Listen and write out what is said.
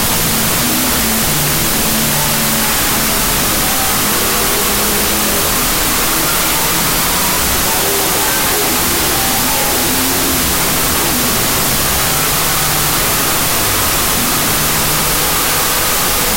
(no speech)